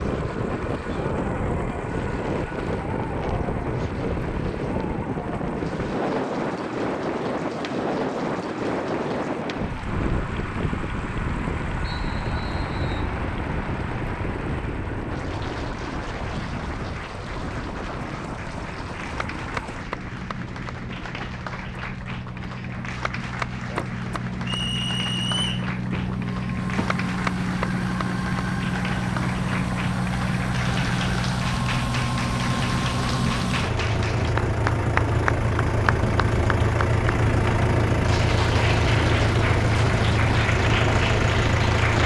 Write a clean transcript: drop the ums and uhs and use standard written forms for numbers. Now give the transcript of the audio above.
(no speech)